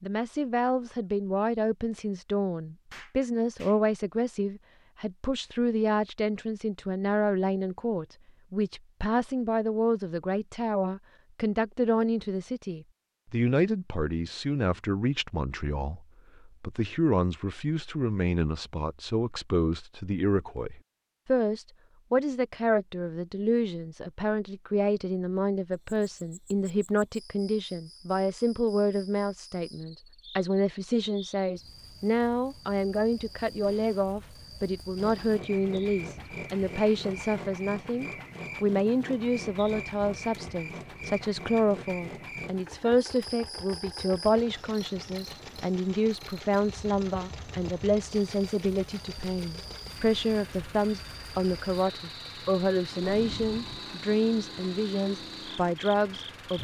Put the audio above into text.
The massive valves had been wide open since dawn. Business, always aggressive, had pushed through the arched entrance into a narrow lane and court, which, passing by the walls of the great tower, conducted on into the city. The united party soon after reached Montreal, but the Hurons refused to remain in a spot so exposed to the Iroquois. First, what is the character of the delusions apparently created in the mind of a person in the hypnotic condition by a simple word-of-mouth statement, as when a physician says, "Now I am going to cut your leg off, but it will not hurt you in the least," and the patient suffers nothing? We may introduce a volatile substance, such as chloroform, and its first effect will be to abolish consciousness and induce profound slumber and a blessed insensibility to pain, pressure of the thumbs on the carotid, or hallucination, dreams and visions by drugs